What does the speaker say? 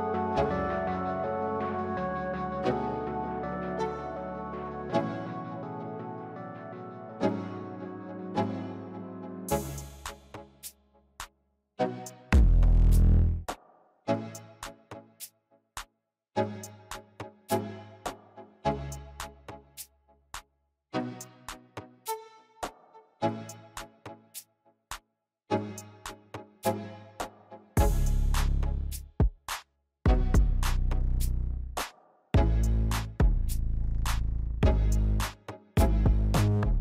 (no speech)